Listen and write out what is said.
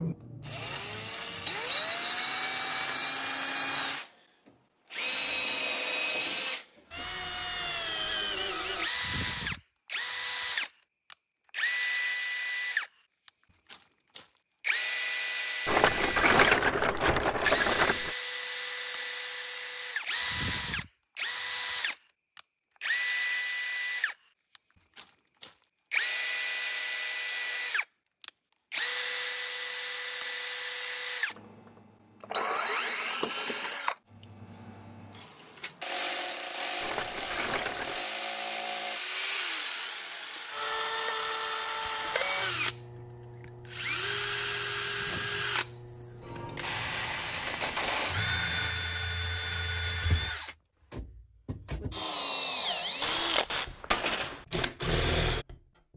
(no speech)